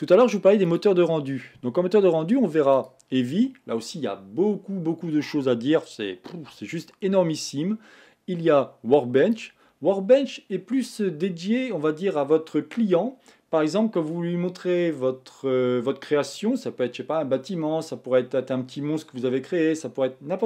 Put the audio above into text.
Tout à l'heure, je vous parlais des moteurs de rendu. Donc en moteur de rendu, on verra Eevee. Là aussi, il y a beaucoup de choses à dire. C'est juste énormissime. Il y a Workbench. Workbench est plus dédié, on va dire, à votre client. Par exemple, quand vous lui montrez votre création, ça peut être, je sais pas, un bâtiment, ça pourrait être un petit monstre que vous avez créé, ça pourrait être n'importe